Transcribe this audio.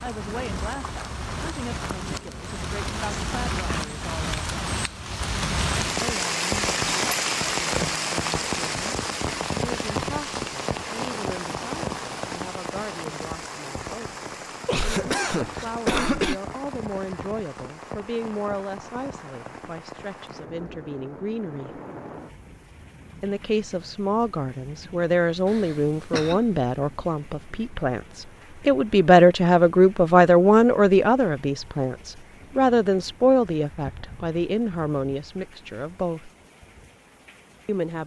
I was away in Glasgow, hunting up the ridiculous and great about the flag robbery is all over. It is impossible, even in the summer, to have a garden blossom and boat. Flowers are all the more enjoyable for being more or less isolated by stretches of intervening greenery. In the case of small gardens, where there is only room for one bed or clump of peat plants, it would be better to have a group of either one or the other of these plants, rather than spoil the effect by the inharmonious mixture of both. Human